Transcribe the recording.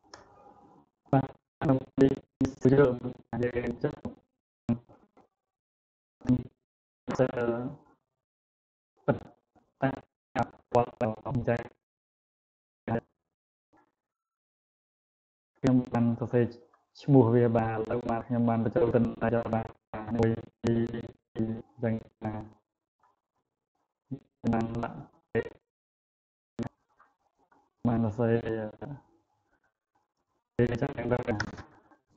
Bạn có thể mua về bà lâu mà nhưng bạn cho tình cho bà nuôi đi dành là bạn là sẽ chắc chắn